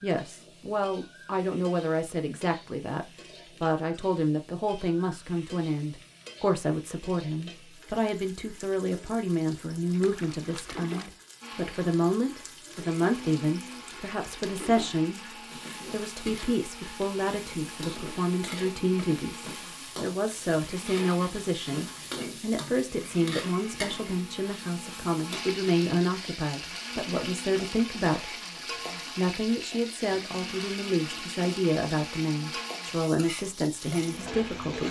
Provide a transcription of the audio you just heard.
Yes, well, I don't know whether I said exactly that, but I told him that the whole thing must come to an end. Of course I would support him, but I had been too thoroughly a party man for a new movement of this kind. But for the moment, for the month even, perhaps for the session, there was to be peace with full latitude for the performance of routine duties. There was, so to say, no opposition, and at first it seemed that one special bench in the House of Commons would remain unoccupied. But what was there to think about? Nothing that she had said altered in the least his idea about the man, natural and assistance to him in his difficulties.